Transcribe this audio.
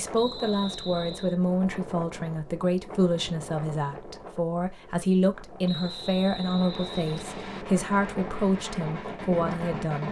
He spoke the last words with a momentary faltering at the great foolishness of his act, for, as he looked in her fair and honourable face, his heart reproached him for what he had done.